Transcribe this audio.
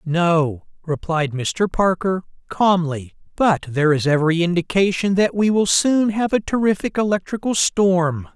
"No," replied Mr. Parker calmly, "but there is every indication that we will soon have a terrific electrical storm."